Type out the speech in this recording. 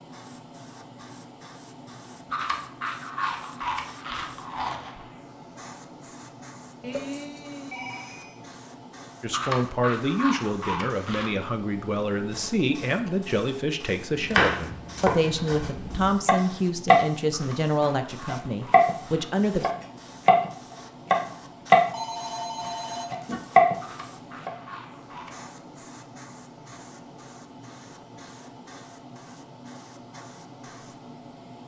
Form part of the usual dinner of many a hungry dweller in the sea, and the jellyfish takes a share of them. Consolidation with the Thomson Houston interest in the General Electric Company, which under the